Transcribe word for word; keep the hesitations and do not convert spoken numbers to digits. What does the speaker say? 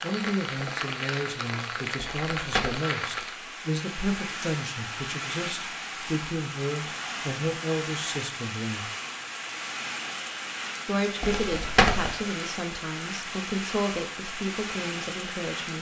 One of the events in Mary's life which astonishes her most is the perfect friendship which exists between her and her elder sister Blanche. George visited the captivity sometimes, and consoled it with feeble gleams of encouragement.